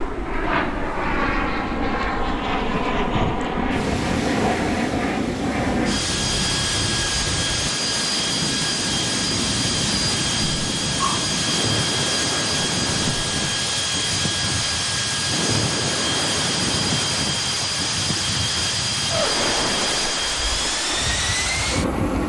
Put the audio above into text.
(no speech)